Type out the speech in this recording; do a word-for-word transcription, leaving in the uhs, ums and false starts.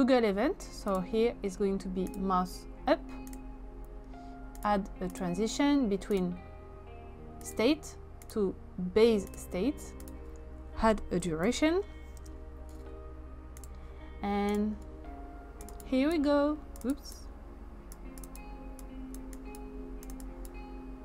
toggle event. So here is going to be mouse up, add a transition between state to base state, add a duration, and here we go. Oops.